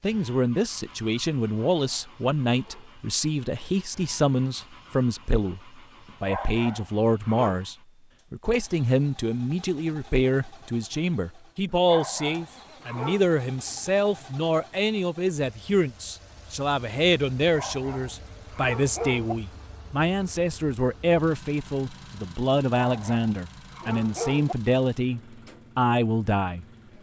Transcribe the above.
Things were in this situation when Wallace, one night, received a hasty summons from his pillow, by a page of Lord Mar's, requesting him to immediately repair to his chamber. "Keep all safe, and neither himself nor any of his adherents shall have a head on their shoulders by this day week. My ancestors were ever faithful to the blood of Alexander, and in the same fidelity I will die.